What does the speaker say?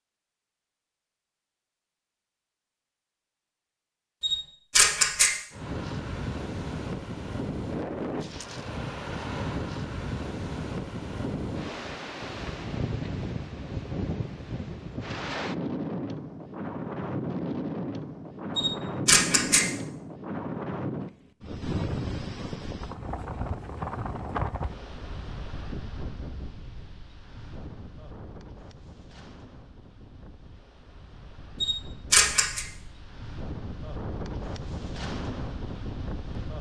(no speech)